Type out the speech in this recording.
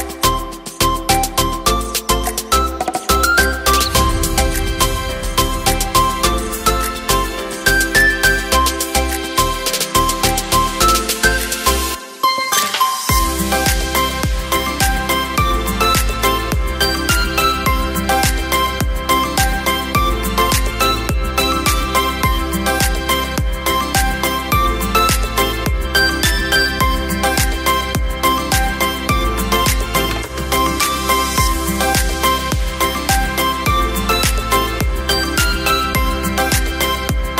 (no speech)